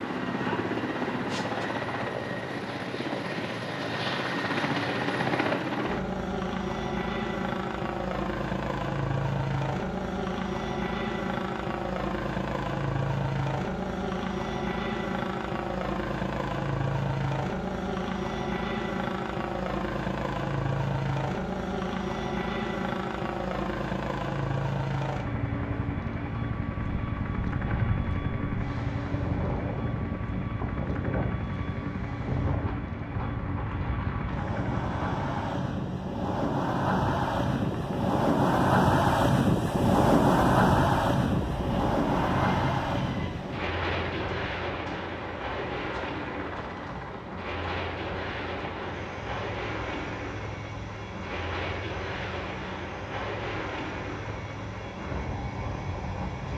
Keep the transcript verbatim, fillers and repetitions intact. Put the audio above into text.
(no speech)